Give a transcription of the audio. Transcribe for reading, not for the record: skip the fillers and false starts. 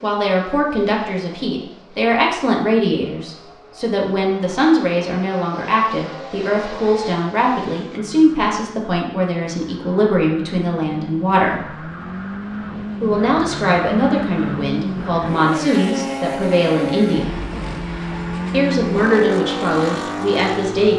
While they are poor conductors of heat, they are excellent radiators, so that when the sun's rays are no longer active, the Earth cools down rapidly and soon passes the point where there is an equilibrium between the land and water. We will now describe another kind of wind called monsoons that prevail in India. Years of martyrdom which followed, we at this day